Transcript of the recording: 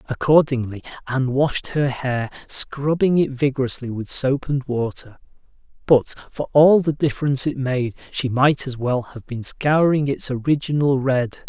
Accordingly, Anne washed her hair, scrubbing it vigorously with soap and water. But for all the difference it made, she might as well have been scouring its original red.